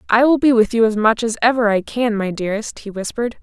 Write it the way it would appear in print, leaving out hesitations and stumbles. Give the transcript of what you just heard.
"I will be with you as much as ever I can, my dearest," he whispered.